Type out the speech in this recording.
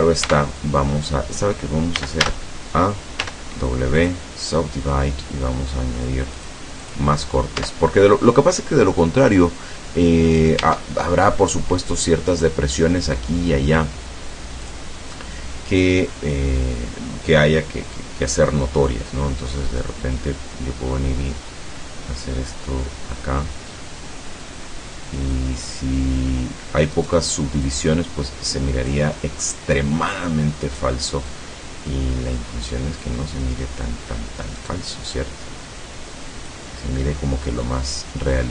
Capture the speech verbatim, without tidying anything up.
Claro está, vamos a, ¿sabe qué vamos a hacer? A W subdivide y vamos a añadir más cortes, porque de lo, lo que pasa es que de lo contrario eh, a, habrá por supuesto ciertas depresiones aquí y allá que, eh, que haya que, que, que hacer notorias, ¿no? Entonces de repente yo puedo venir y hacer esto acá, y si hay pocas subdivisiones pues se miraría extremadamente falso, y la intención es que no se mire tan tan tan falso, ¿cierto? Se mire como que lo más real